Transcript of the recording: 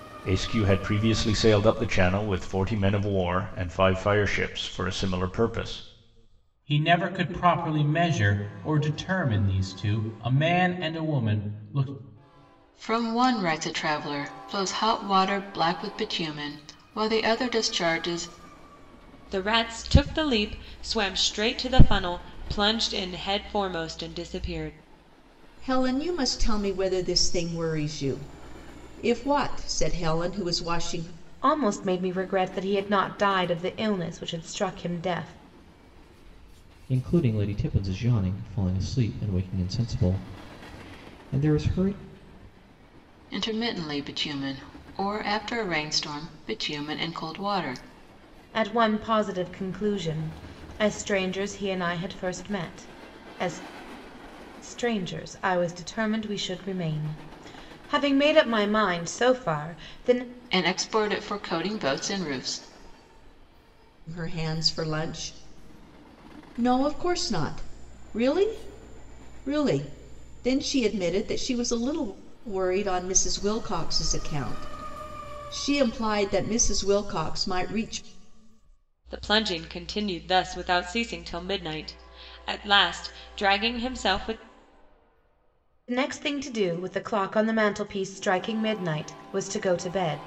Ayscue had previously sailed up the Channel with 40 men of war and 5 fireships for a similar purpose. He never could properly measure or determine these two. A man and a woman looked. From one, writes a traveler, flows hot water black with bitumen, while the other discharges. The rats took the leap, swam straight to the funnel, plunged in head foremost, and disappeared. Helen, you must tell me whether this thing worries you. If what? Said Helen, who was washing. Almost made me regret that he had not died of the illness which had struck him deaf. Including Lady Tippins' yawning, falling asleep, and waking insensible. And there was hurry. Intermittently bitumen, or after a rainstorm, bitumen and cold water. At one positive conclusion. As strangers he and I had first met. As strangers I was determined we should remain. Having made up my mind so far, then... And export it for coating boats and roofs. Her hands for lunch. No, of course not. Really? Really. Then she admitted that she was a little worried on Mrs. Wilcox's account. She implied that Mrs. Wilcox might reach... The plunging continued thus without ceasing till midnight. At last, dragging himself with... The next thing to do, with the clock on the mantelpiece striking midnight, was to go to bed.